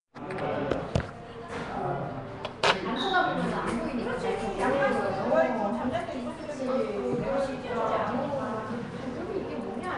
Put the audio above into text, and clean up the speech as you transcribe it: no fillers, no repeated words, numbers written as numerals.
(no speech)